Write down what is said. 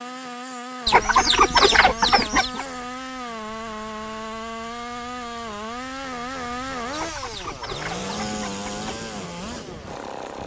(no speech)